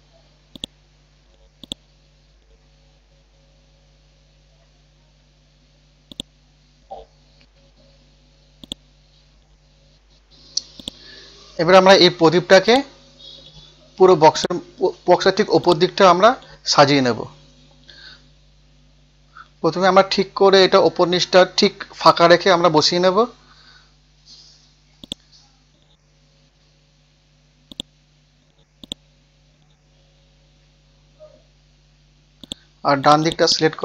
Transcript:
এবার আমরা এই প্রদীপটাকে পুরো বক্সের ঠিক উপর দিকটা আমরা সাজিয়ে নেব। প্রথমে আমরা ঠিক করে এটা উপর নিচটা ঠিক ফাঁকা রেখে আমরা বসিয়ে নেব। আর ডান দিকটা সিলেক্ট